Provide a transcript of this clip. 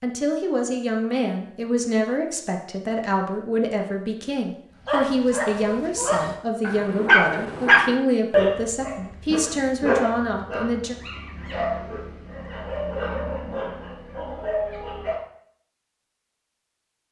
Until he was a young man, it was never expected that Albert would ever be king, for he was the younger son of the younger brother of King Leopold II. Peace terms were drawn up in the